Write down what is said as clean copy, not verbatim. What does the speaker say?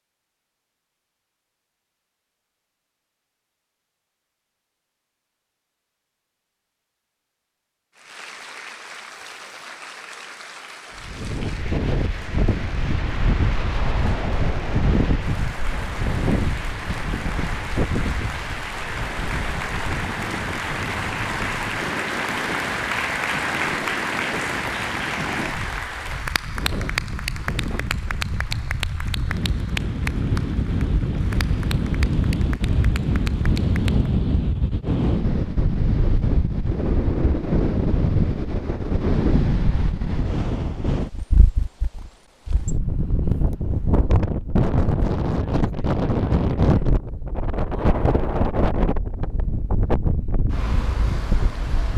(no speech)